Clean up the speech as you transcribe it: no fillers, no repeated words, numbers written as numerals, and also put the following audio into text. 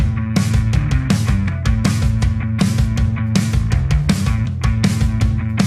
(no speech)